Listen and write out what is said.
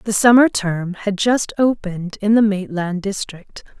The summer term had just opened in the Maitland district.